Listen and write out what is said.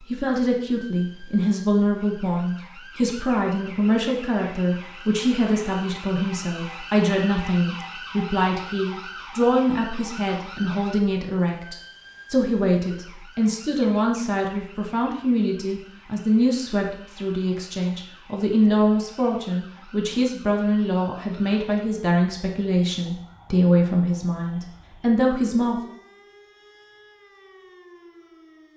He felt it acutely in his vulnerable point, his pride in the commercial character which he had established for himself. "I dread nothing," replied he, drawing up his head and holding it erect. So he waited, and stood on one side with profound humility as the news swept through the Exchange of the enormous fortune which his brother in law had made by his daring speculation away from his mind. And though his mouth